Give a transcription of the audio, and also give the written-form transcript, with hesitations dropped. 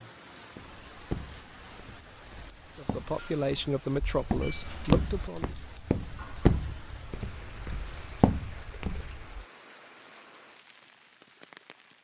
of the population of the metropolis looked upon it.